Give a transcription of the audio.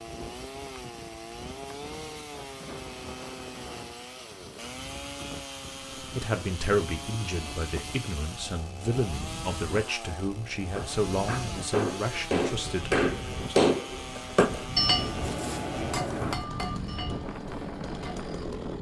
It had been terribly injured by the ignorance and villainy of the wretch to whom she had so long and so rashly trusted.